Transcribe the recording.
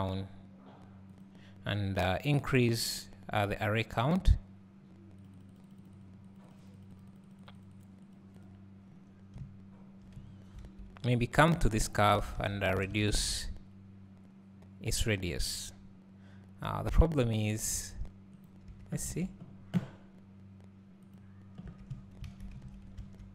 down and increase the array count. Maybe come to this curve and reduce its radius. The problem is, let's see.